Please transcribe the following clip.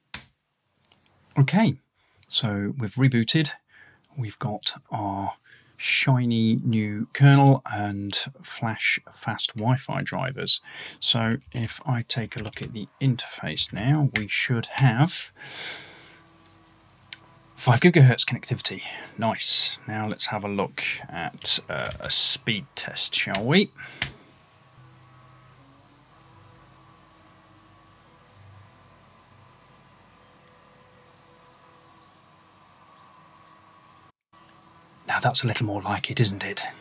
Okay, so we've rebooted. We've got our shiny new kernel and flash fast Wi-Fi drivers. So if I take a look at the interface now, we should have 5 GHz connectivity. Nice. Now let's have a look at a speed test, shall we? Now that's a little more like it, isn't it?